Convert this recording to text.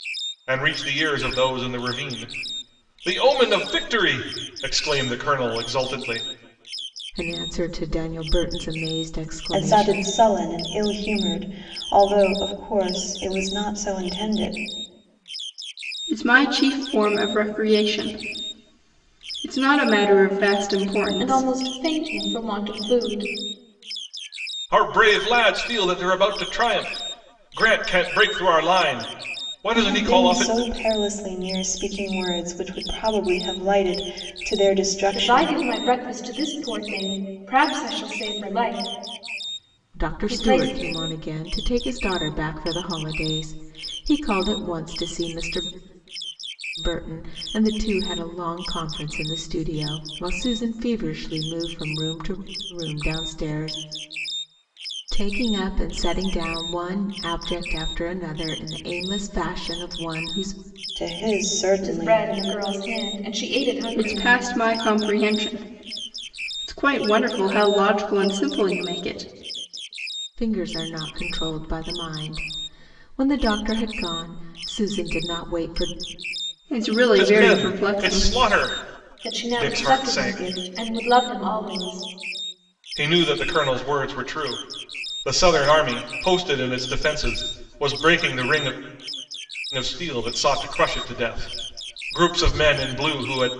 and reached the ears of those in the ravine. "The omen of victory!" exclaimed the colonel exultantly. In answer to Daniel Burton's amazed exclamation, it sounded sullen and ill-humored, although, of course, it was not so intended. "It's my chief form of recreation. It's not a matter of vast importance." And almost fainting for want of food. "Our brave lads feel that they're about to triumph. Grant can't break through our line. Why doesn't he call off it?" So perilously near speaking words which would probably have lighted to their destruction. "If I give my breakfast to this poor thing, perhaps I shall save her life." Dr. Stewart came on again to take his daughter back for the holidays. He called at once to see Mr. Burton, and the two had a long conference in the studio, while Susan feverishly moved from room to room downstairs, taking up and setting down one object after another in the aimless fashion of one whose, to his certainly, bread in the girl's hand, and she ate it hungrily. "It's past my comprehension. It's quite wonderful how logical and simple you make it." Fingers are not controlled by the mind. When the doctor had gone, Susan did not wait for... "It's really very perplexing. It's Slaughter!" That she now accepted his gift and would love him always. He knew that the colonel's words were true. The Southern Army, posted in its defenses, was breaking the ring of steel that sought to crush it to death. Groups of men in blue who had